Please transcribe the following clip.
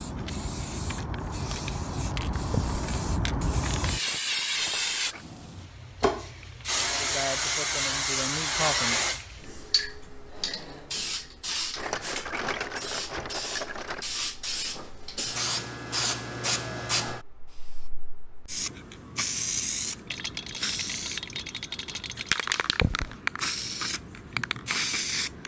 Decided to put them into the new coffin.